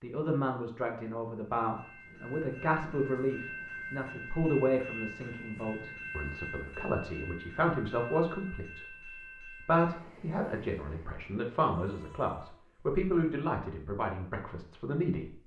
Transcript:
The other man was dragged in over the bow, and with a gasp of relief, Natty pulled away from the sinking boat. The locality in which he found himself was complete. But he had a general impression that farmers as a class were people who delighted in providing breakfasts for the needy.